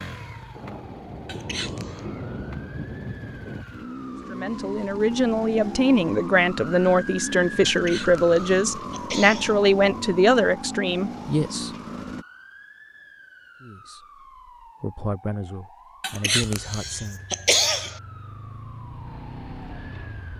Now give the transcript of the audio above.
Instrumental in originally obtaining the grant of the northeastern fishery privileges, naturally went to the other extreme. Yes. Yes, replied Banazzo, and again his heart sank.